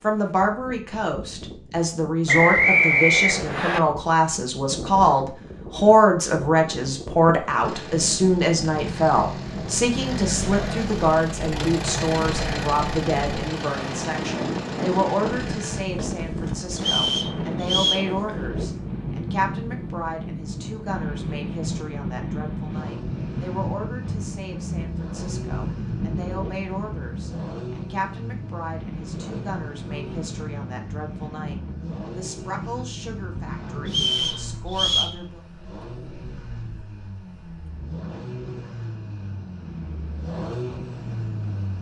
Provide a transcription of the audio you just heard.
From the Barbary Coast, as the resort of the vicious and criminal classes was called, hordes of wretches poured out as soon as night fell, seeking to slip through the guards and loot stores and rob the dead in the burning section. They were ordered to save San Francisco, and they obeyed orders, and Captain McBride and his 2 gunners made history on that dreadful night. They were ordered to save San Francisco, and they obeyed orders, and Captain McBride and his 2 gunners made history on that dreadful night. The Spreckles Sugar Factory, a score of other